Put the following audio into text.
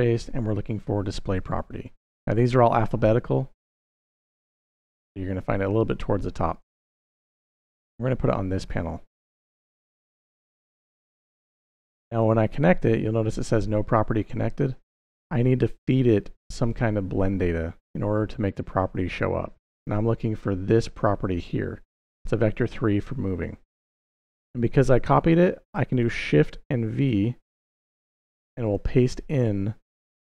paste, and we're looking for display property. Now these are all alphabetical. You're going to find it a little bit towards the top. We're going to put it on this panel. Now when I connect it, you'll notice it says no property connected. I need to feed it some kind of blend data in order to make the property show up. Now I'm looking for this property here. It's a vector 3 for moving. And because I copied it, I can do Shift and V, and it will paste in